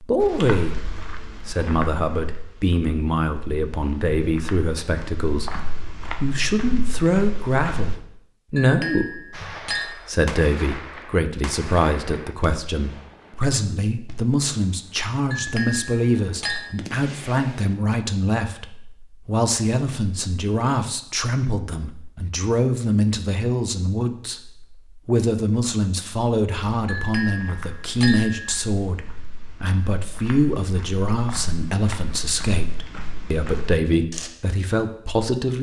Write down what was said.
"Boy," said Mother Hubbard, beaming mildly upon Davy through her spectacles, "you shouldn't throw gravel." "No," said Davy, greatly surprised at the question. "Presently the Muslims charged the misbelievers and outflanked them right and left, whilst the elephants and giraffes trampled them and drove them into the hills and woods, whither the Muslims followed hard upon them with the keen-edged sword, and but few of the giraffes and elephants escaped." But Davy, that he felt positively